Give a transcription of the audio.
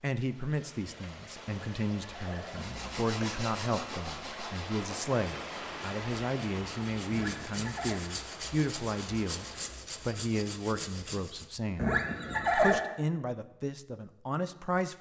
And he permits these things, and continues to permit them, for he cannot help them, and he is a slave. Out of his ideas he may weave cunning theories, beautiful ideals, but he is working with ropes of sand. Pushed in by the fist of an honest prize